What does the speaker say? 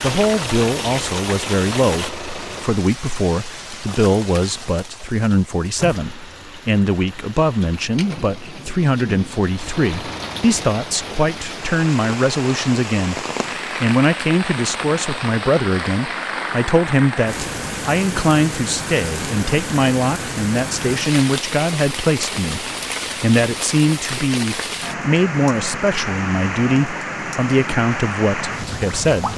The whole bill also was very low. For the week before, the bill was but $347, and the week above mentioned but $343. These thoughts quite turned my resolutions again, and when I came to discourse with my brother again, I told him that I inclined to stay and take my lot in that station in which God had placed me, and that it seemed to be made more especially my duty on the account of what I have said.